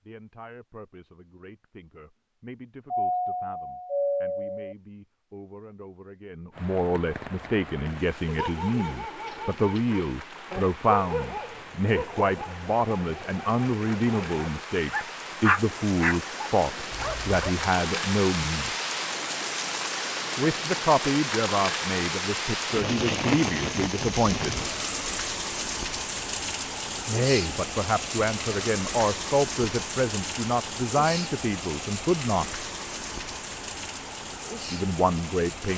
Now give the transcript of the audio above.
The entire purpose of a great thinker may be difficult to fathom, and we may be over and over again more or less mistaken in guessing at his meaning. But the real, profound, nay, quite bottomless and unredeemable mistake is the fool's thought that he had no meaning. With the copy Jervas made of this picture, he was grievously disappointed. Nay, but perhaps to answer again, our sculptors at present do not design cathedrals, and could not. Even one great painter